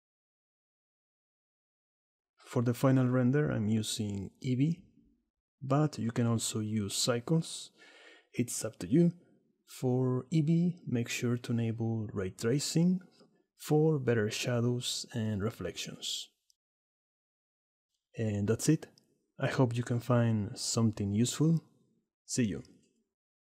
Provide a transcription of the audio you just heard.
For the final render, I'm using Eevee, but you can also use cycles. It's up to you. For Eevee, make sure to enable ray tracing for better shadows and reflections. And that's it. I hope you can find something useful. See you.